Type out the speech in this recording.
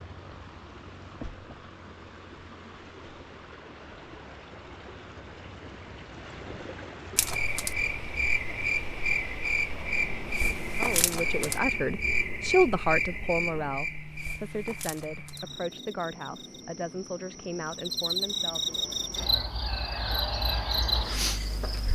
In which it was uttered, chilled the heart of poor Morel. Officer descended, approached the guardhouse. A dozen soldiers came out and formed themselves in order.